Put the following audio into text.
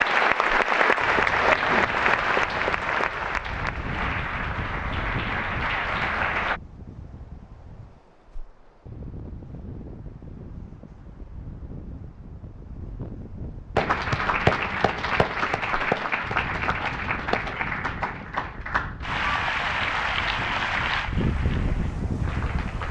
(no speech)